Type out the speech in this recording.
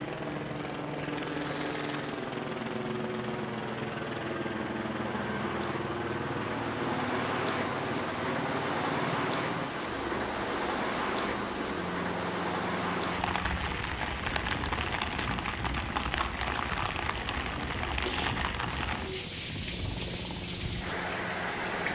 (no speech)